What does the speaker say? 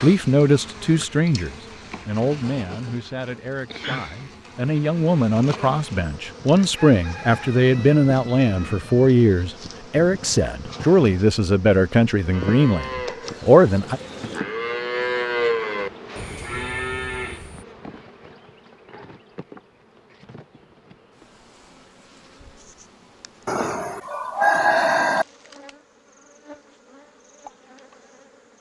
Leif noticed two strangers, an old man who sat at Eric's side and a young woman on the crossbench. One spring, after they had been in that land for 4 years, Eric said, "Surely this is a better country than Greenland, or than